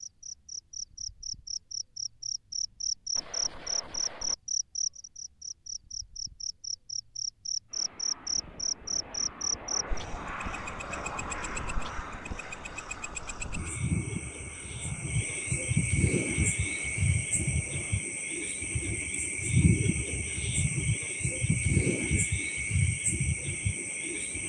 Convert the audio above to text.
(no speech)